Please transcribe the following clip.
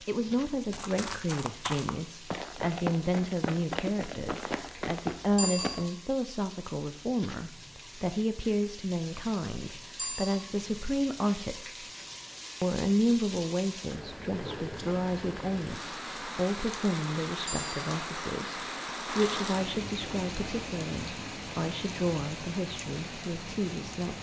It was not as a great creative genius, as the inventor of new characters, as the earnest and philosophical reformer, that he appears to mankind, but as the supreme artist, or innumerable waiters dressed with variety of ornaments, all performing their respective offices, which, as I should describe particularly, I should draw out the history to a tedious length.